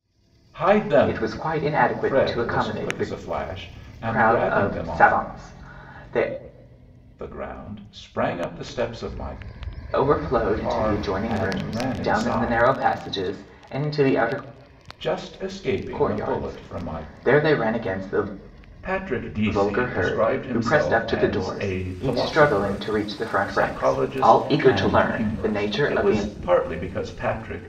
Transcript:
Hide them. It was quite inadequate to accommodate the crowd of savants. The ground sprang up the steps of my overflowed into the adjoining rooms, down in the narrow passages, and into the outer just escaping courtyards. There they ran against the vulgar herd, who pressed up to the doors, each struggling to reach the front ranks, all eager to learn the nature of the... It was partly because Patrick